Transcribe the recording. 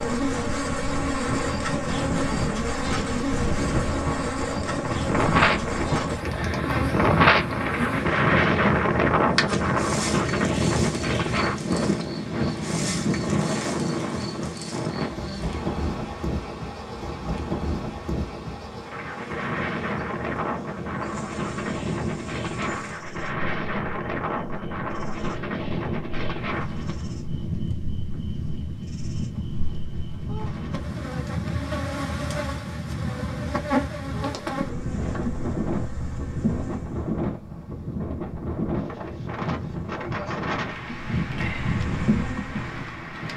(no speech)